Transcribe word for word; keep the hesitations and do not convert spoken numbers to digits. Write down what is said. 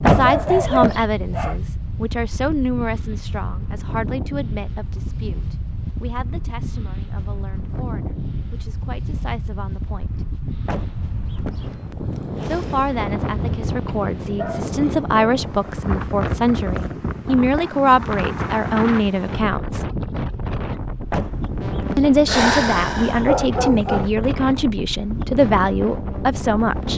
Besides these home evidences, which are so numerous and strong as hardly to admit of dispute, we have the testimony of a learned foreigner, which is quite decisive on the point. So far then as Ethicus records the existence of Irish books in the fourth century, he merely corroborates our own native accounts. In addition to that we undertake to make a yearly contribution to the value of so much.